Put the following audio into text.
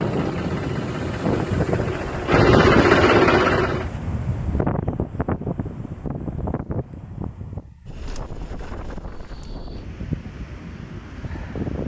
(no speech)